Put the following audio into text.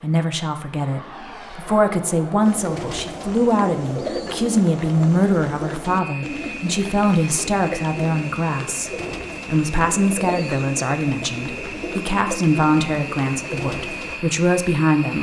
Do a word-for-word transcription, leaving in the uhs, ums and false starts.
I never shall forget it. Before I could say one syllable, she flew out at me, accusing me of being the murderer of her father, and she fell into hysterics out there on the grass. When he was passing the scattered villas already mentioned, he cast an involuntary glance at the wood, which rose behind them